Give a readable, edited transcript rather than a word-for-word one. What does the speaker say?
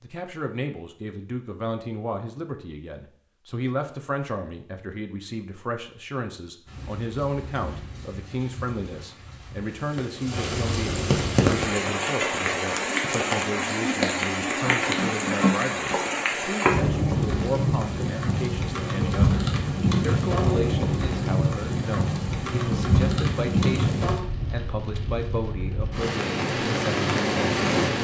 The capture of Naples gave the Duke of Valentinois his liberty again, so he left the French army after he had received fresh assurances on his own account of the King's friendliness, and returned to the siege of Piombino, which he had been forced to give up. Such negotiations may be termed supported by bribery. Kings as usual more prompt and efficacious than any others. Their correlation is, however, known. It was suggested by Taittinger and published by Bode of Berlin in 1770.